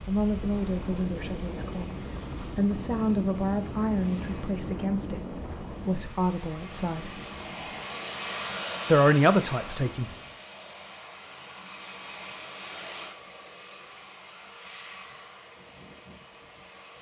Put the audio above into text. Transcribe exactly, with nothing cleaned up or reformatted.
A moment later, the window shutter was closed, and the sound of a bar of iron which was placed against it was audible outside. There are any other types taken?